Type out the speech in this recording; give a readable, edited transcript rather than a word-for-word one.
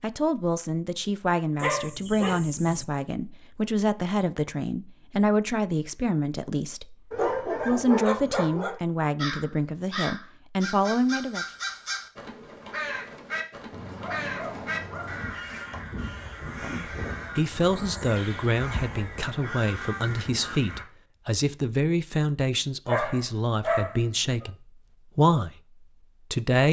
I told Wilson, the chief wagon master, to bring on his mess wagon, which was at the head of the train, and I would try the experiment at least. Wilson drove the team and wagon to the brink of the hill, and following my directions. He felt as though the ground had been cut away from under his feet, as if the very foundations of his life had been shaken. Why? Today